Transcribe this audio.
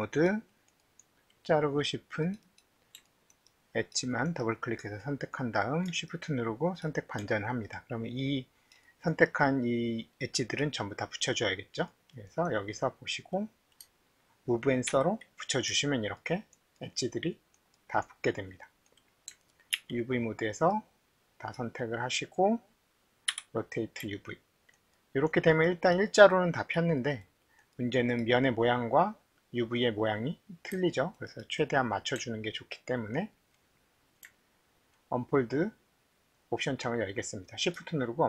모드, 자르고 싶은 엣지만 더블 클릭해서 선택한 다음 Shift 누르고 선택 반전을 합니다. 그러면 이 선택한 이 엣지들은 전부 다 붙여줘야겠죠. 그래서 여기서 보시고 무브 앤 서로 붙여주시면 이렇게 엣지들이 다 붙게 됩니다. UV 모드에서 다 선택을 하시고 로테이트 UV, 이렇게 되면 일단 일자로는 다 폈는데 문제는 면의 모양과 UV의 모양이 틀리죠. 그래서 최대한 맞춰주는 게 좋기 때문에 언폴드 옵션 창을 열겠습니다. Shift 누르고